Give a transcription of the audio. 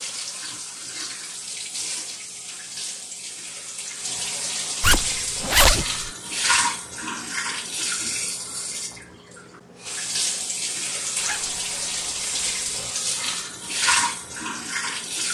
(no speech)